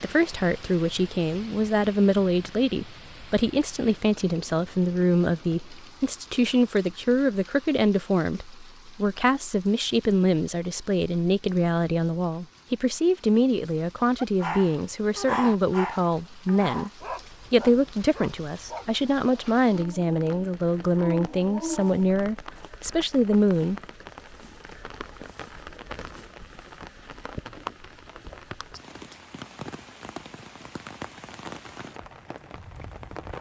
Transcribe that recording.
The first heart through which he came was that of a middle-aged lady, but he instantly fancied himself in the room of the Institution for the Cure of the Crooked and Deformed, where casts of misshapen limbs are displayed in naked reality on the wall. He perceived immediately a quantity of beings who were certainly what we call men, yet they looked different to us. I should not much mind examining the low glimmering things somewhat nearer, especially the moon.